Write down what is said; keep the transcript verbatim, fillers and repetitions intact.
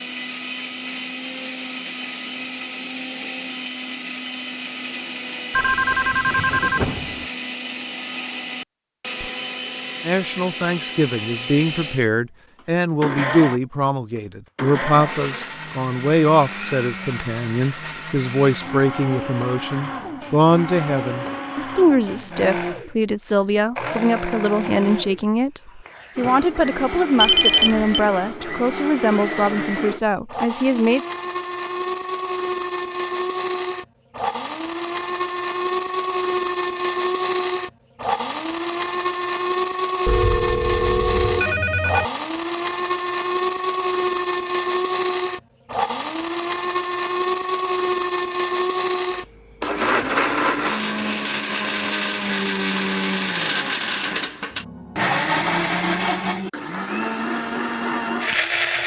National Thanksgiving is being prepared and will be duly promulgated. Your papa's gone way off, said his companion, his voice breaking with emotion. Gone to heaven. My fingers are stiff, pleaded Sylvia, holding up her little hand and shaking it. He wanted but a couple of muskets and an umbrella to closely resemble Robinson Crusoe, as he has made...